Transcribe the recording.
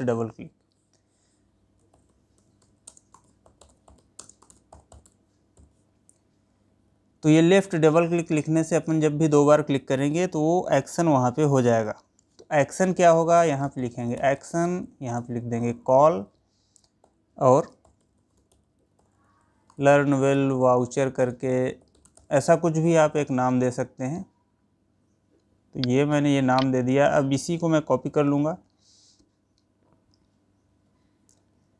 Double click. तो ये left double click लिखने से अपन जब भी 2 बार क्लिक करेंगे तो वो एक्शन वहाँ पे हो जाएगा। तो एक्शन क्या होगा, यहाँ पे लिखेंगे एक्शन, यहाँ पे लिख देंगे कॉल और लर्न वेल वाउचर करके ऐसा कुछ भी आप एक नाम दे सकते हैं। तो ये मैंने ये नाम दे दिया। अब इसी को मैं कॉपी कर लूँगा